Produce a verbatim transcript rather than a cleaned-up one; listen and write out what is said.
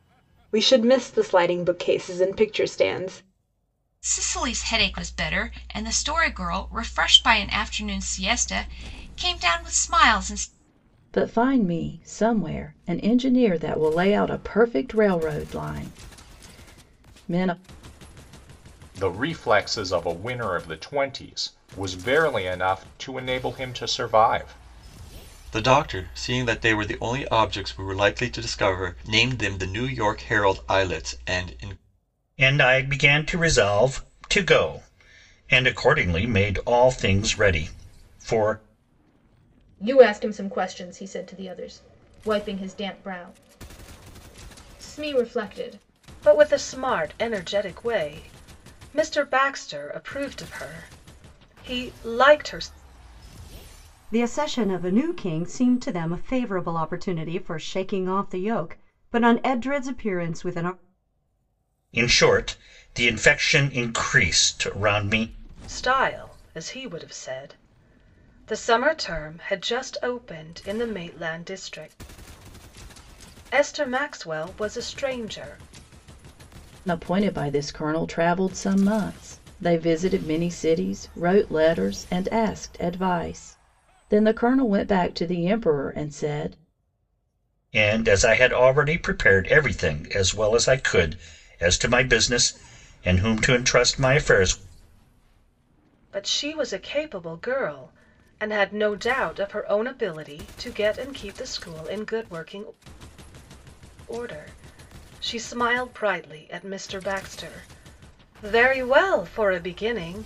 We should miss the sliding bookcases and picture stands. Cicely's headache was better, and the Story Girl, refreshed by an afternoon siesta, came down with smiles and But find me, somewhere, an engineer that will lay out a perfect railroad line. Men. The reflexes of a winner of the twenties was barely enough to enable him to survive. The doctor, seeing that they were the only objects we were likely to discover, named them the New York Herald Islets, and in And I began to resolve to go, and accordingly made all things ready. For You ask him some questions, he said to the others, wiping his damp brow. Smee reflected. But with a smart, energetic way. Mister Baxter approved of her. He liked her. The accession of a new king seemed to them a favorable opportunity for shaking off the yoke, but on Edred's appearance within our... In short, the infection increased around me. Style, as he would have said. The summer term had just opened in the Maitland district. Esther Maxwell was a stranger. Appointed by this colonel traveled some months. They visited many cities, wrote letters, and asked advice. Then the colonel went back to the emperor and said, And as I had already prepared everything as well as I could as to my business and whom to entrust my affairs. But she was a capable girl, and had no doubt of her own ability to get and keep the school in good working order. She smiled brightly at Mister Baxter. Very well for a beginning.